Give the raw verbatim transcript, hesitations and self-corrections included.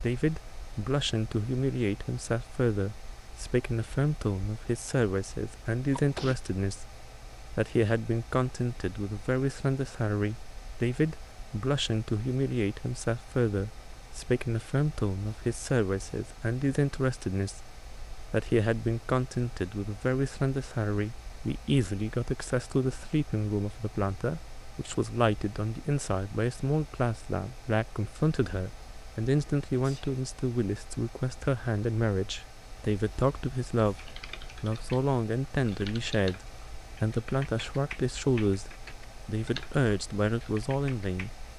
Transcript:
David, blushing to humiliate himself further, spake in a firm tone of his services and disinterestedness, that he had been contented with a very slender salary. David, blushing to humiliate himself further, spake in a firm tone of his services and disinterestedness, that he had been contented with a very slender salary. We easily got access to the sleeping room of the planter, which was lighted on the inside by a small glass lamp. Black confronted her, and instantly went to Mister Willis to request her hand in marriage. David talked of his love, love so long and tenderly shared, and the planter shrugged his shoulders. David urged, but it was all in vain.